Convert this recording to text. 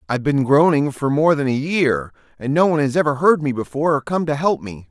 I've been groaning for more than a year, and no one has ever heard me before or come to help me.